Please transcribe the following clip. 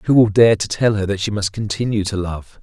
Who will dare to tell her that she must continue to love?